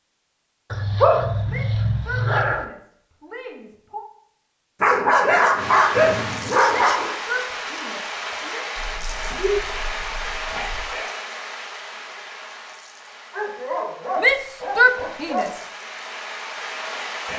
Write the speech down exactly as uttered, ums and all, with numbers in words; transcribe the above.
Please, please, poor Mister Penis.